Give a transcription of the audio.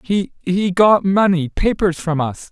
He got money, papers from us.